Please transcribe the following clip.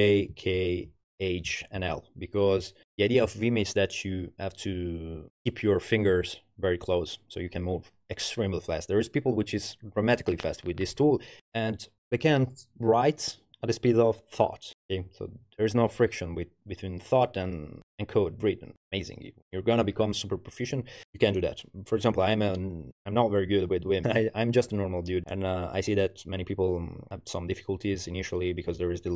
A, K, H, and L, because the idea of Vimy is that you have to keep your fingers very close so you can move extremely fast. There is people which is dramatically fast with this tool, and they can write at the speed of thought. Okay? So there is no friction between thought and code written. Amazing. You're gonna become super proficient. You can do that. For example, I'm not very good with Vim. I'm just a normal dude, and I see that many people have some difficulties initially because there is the